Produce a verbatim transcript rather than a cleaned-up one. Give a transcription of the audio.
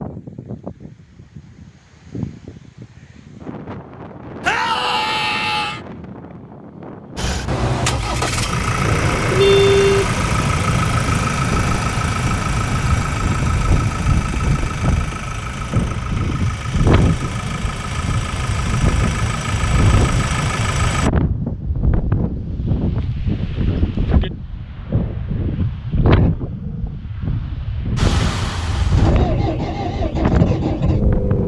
(no speech)